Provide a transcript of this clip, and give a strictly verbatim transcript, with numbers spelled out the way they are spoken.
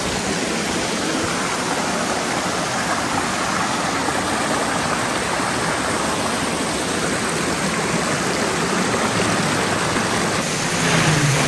(no speech)